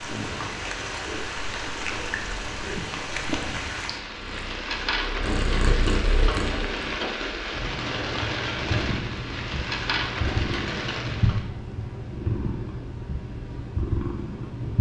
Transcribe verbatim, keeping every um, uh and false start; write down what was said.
(no speech)